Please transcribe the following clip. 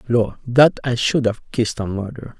Lord, that I should have kissed her murderer.